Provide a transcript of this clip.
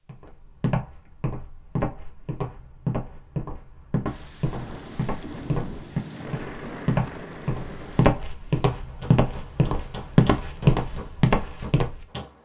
(no speech)